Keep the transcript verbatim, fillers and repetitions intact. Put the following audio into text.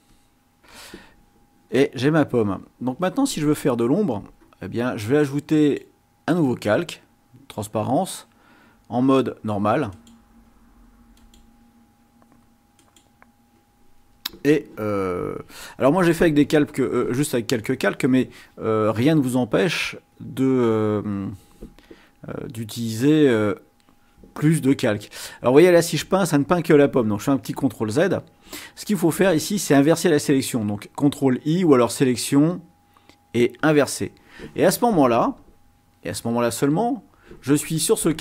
Et j'ai ma pomme. Donc maintenant, si je veux faire de l'ombre, eh bien, je vais ajouter un nouveau calque, transparence, en mode normal. Et euh, alors moi j'ai fait avec des calques, euh, juste avec quelques calques, mais euh, rien ne vous empêche de euh, euh, d'utiliser euh, plus de calques. Alors vous voyez là, si je peins, ça ne peint que la pomme, donc je fais un petit contrôle Z. Ce qu'il faut faire ici, c'est inverser la sélection, donc contrôle I ou alors sélection et inverser. Et à ce moment-là, et à ce moment-là seulement, je suis sur ce